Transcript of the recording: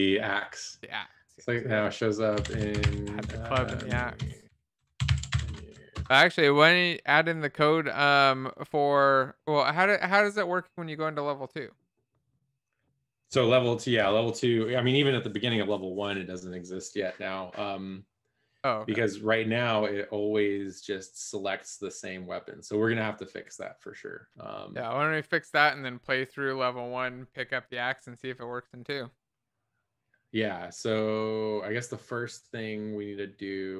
The axe. The axe. It's like now it shows up in at the club and the axe. Actually, when you add in the code for how does that work when you go into level 2? So level 2. I mean, even at the beginning of level 1, it doesn't exist yet now. Okay. Because right now it always just selects the same weapon. So we're gonna have to fix that for sure. Yeah, why don't we fix that and then play through level 1, pick up the axe, and see if it works in 2. Yeah. So I guess the first thing we need to do